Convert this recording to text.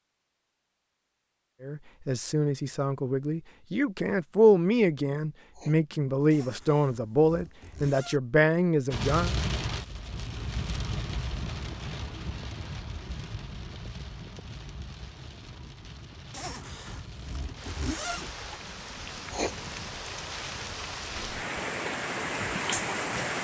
As soon as he saw Uncle Wiggily. "You can't fool me again, making believe a stone is a bullet and that your bang is a gun."